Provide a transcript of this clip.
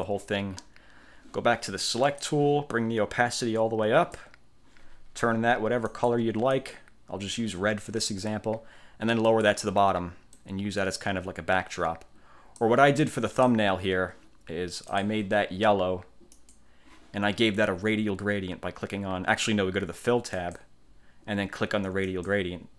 the whole thing. Go back to the select tool, bring the opacity all the way up, turn that whatever color you'd like. I'll just use red for this example, and then lower that to the bottom and use that as kind of like a backdrop. Or what I did for the thumbnail here is I made that yellow and I gave that a radial gradient by clicking on, actually no, we go to the fill tab and then click on the radial gradient.